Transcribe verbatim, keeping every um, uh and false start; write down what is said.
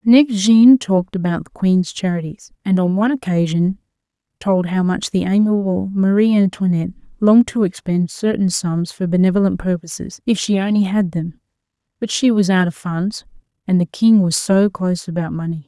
Next, Jean talked about the Queen's charities, and on one occasion told how much the amiable Marie Antoinette longed to expend certain sums for benevolent purposes if she only had them. But she was out of funds, and the king was so close about money.